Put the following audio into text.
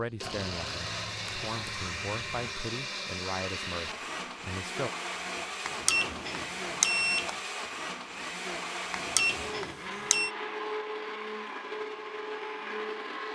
already staring at him, torn between horrified pity and riotous mirth, and his filth.